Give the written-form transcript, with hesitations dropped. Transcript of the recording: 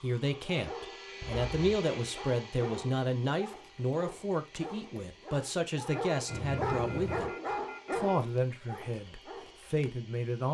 Here they camped, and at the meal that was spread there was not a knife nor a fork to eat with, but such as the guests had brought with them. Thought had entered her head. Fate had made it